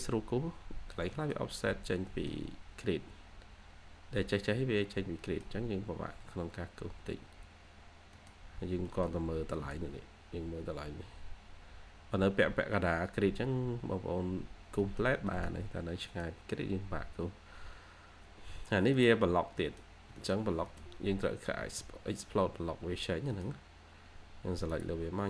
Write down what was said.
sưu cũ lấy lại offset trên bị grid để cháy về trên bị grid chẳng những của bạn không các cầu tịnh nhưng còn tầm mờ ta lại nữa nhưng mờ ta lại này còn ở bẹ cả đá grid chẳng một ôn complete bà này ta nói ngay cái gì bạc luôn này về block tiền chẳng block nhưng rồi khai explode block về cháy như thế nhưng sẽ lại lưu về mang